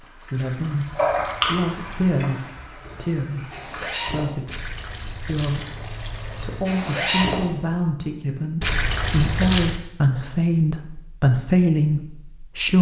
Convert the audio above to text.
Perfect. To all the simple bounty given, in all unfeigned, unfailing, sure.